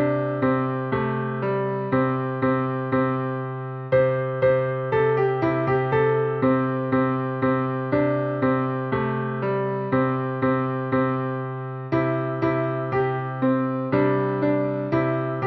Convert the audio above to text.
(no speech)